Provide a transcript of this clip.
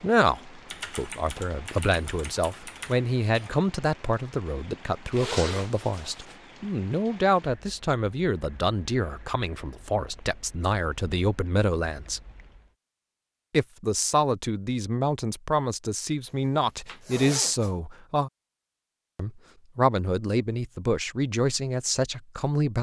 "Now," quoth Arthur, a plan to himself, when he had come to that part of the road that cut through a corner of the forest, "no doubt at this time of year the dun deer are coming from the forest depths nigher to the open meadowlands. If the solitude these mountains promise deceives me not, it is so." Robin Hood lay beneath the bush, rejoicing at such a comely